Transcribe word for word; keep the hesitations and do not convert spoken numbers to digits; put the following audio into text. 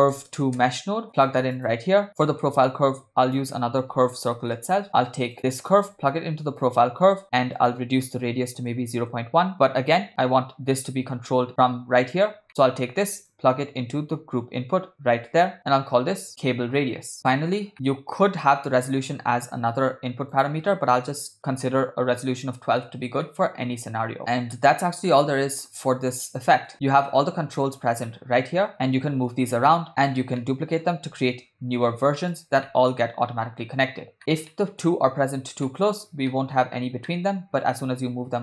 curve to mesh node, plug that in right here. For the profile curve, I'll use another curve circle itself. I'll take this curve, plug it into the profile curve, and I'll reduce the radius to maybe zero point one. But again, I want this to be controlled from right here. So I'll take this, plug it into the group input right there, and I'll call this cable radius. Finally, you could have the resolution as another input parameter, but I'll just consider a resolution of twelve to be good for any scenario. And that's actually all there is for this effect. You have all the controls present right here, and you can move these around and you can duplicate them to create newer versions that all get automatically connected. If the two are present too close, we won't have any between them, but as soon as you move them